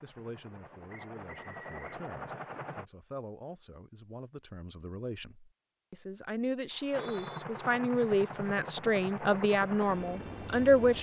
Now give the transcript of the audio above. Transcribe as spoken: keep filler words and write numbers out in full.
This relation, therefore, is a relation of four terms, since Othello also is one of the terms of the relation. I knew that she at least was finding relief from that strain of the abnormal, under which